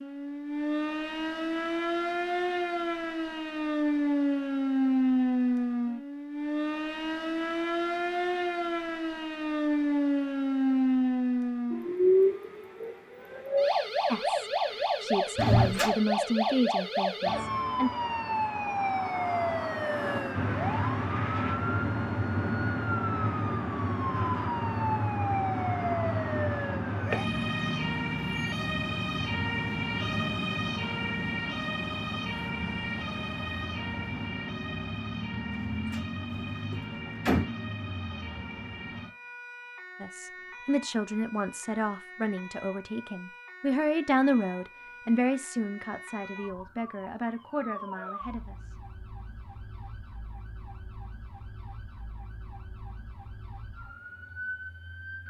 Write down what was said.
She exclaims with the most engaging fragrance, and the children at once set off, running to overtake him. We hurried down the road, and very soon caught sight of the old beggar about a quarter of a mile ahead of us.